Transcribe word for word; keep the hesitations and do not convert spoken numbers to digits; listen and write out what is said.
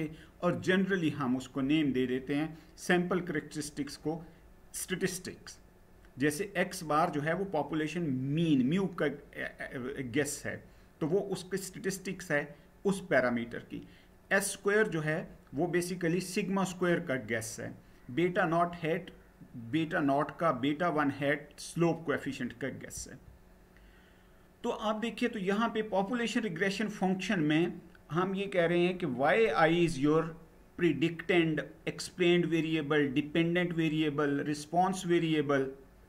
और जनरली हम उसको नेम दे देते हैं सैंपल करेक्टरिस्टिक्स को स्टेटिस्टिक्स। जैसे एक्स बार जो है वो पॉपुलेशन मीन म्यू का गेस है, तो वो उसकी स्टेटिस्टिक्स है उस पैरामीटर की। एस स्क्वायर जो है वो बेसिकली सिग्मा स्क्वायर का गेस है। Beta not hat beta not का beta one hat slope coefficient का गेस है। तो आप देखिए तो यहाँ पे पॉपुलेशन रिग्रेशन फंक्शन में हम ये कह रहे हैं कि Y I is your प्रिडिक्टेंड, explained variable, dependent variable, response variable